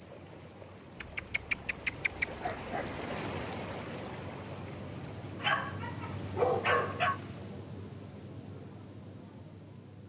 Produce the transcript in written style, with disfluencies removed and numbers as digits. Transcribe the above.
(no speech)